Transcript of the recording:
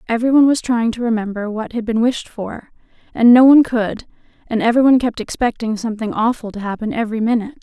Everyone was trying to remember what had been wished for, and no one could, and everyone kept expecting something awful to happen every minute.